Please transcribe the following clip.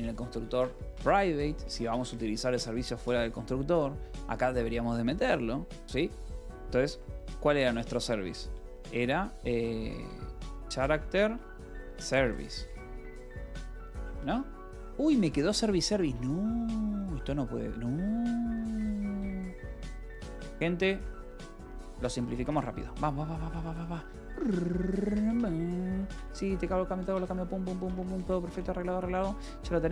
en el constructor private, si vamos a utilizar el servicio fuera del constructor, acá deberíamos de meterlo, ¿sí? Entonces, ¿cuál era nuestro service? Era character service, ¿no? Uy, me quedó service. No, esto no puede. No. Gente, lo simplificamos rápido. Va. Sí, te cago el cambio, pum, todo perfecto, arreglado. Ya lo tenemos.